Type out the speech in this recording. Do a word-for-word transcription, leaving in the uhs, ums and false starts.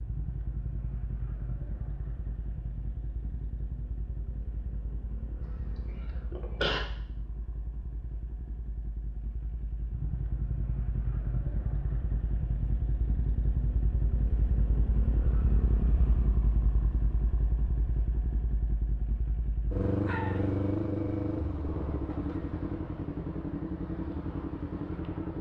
(no speech)